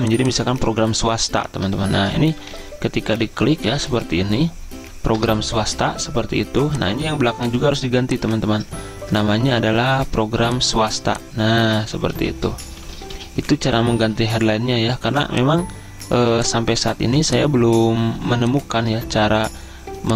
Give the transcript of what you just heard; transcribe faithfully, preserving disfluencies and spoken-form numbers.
menjadi misalkan program swasta teman-teman. Nah ini ketika diklik ya seperti ini, program swasta seperti itu. Nah ini yang belakang juga harus diganti teman-teman, namanya adalah program swasta. Nah seperti itu. Itu cara mengganti headline-nya ya, karena memang e, sampai saat ini saya belum menemukan ya cara